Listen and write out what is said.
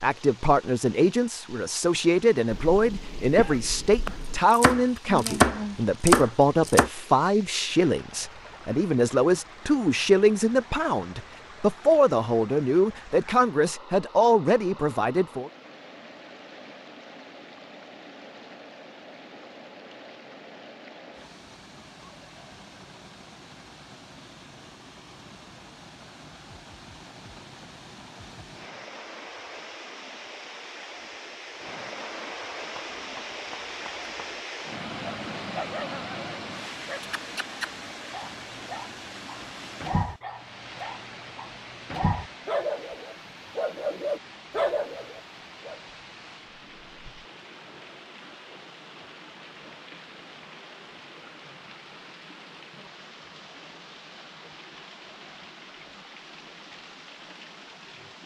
Active partners and agents were associated and employed in every state, town, and county, and the paper bought up at 5 shillings, and even as low as 2 shillings in the pound, before the holder knew that Congress had already provided for.